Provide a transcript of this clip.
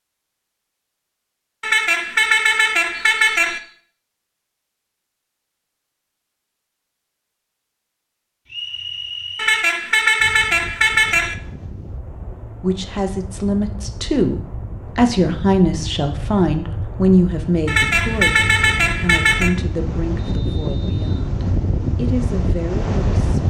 which has its limits too, as your highness shall find when you have made the tour of it and have come to the brink of the void beyond. It is a very little